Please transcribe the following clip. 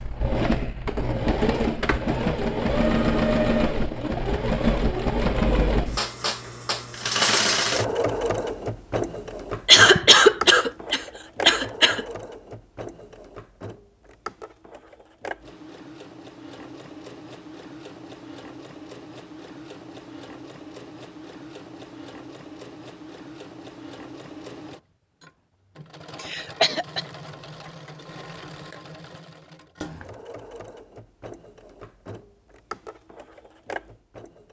(no speech)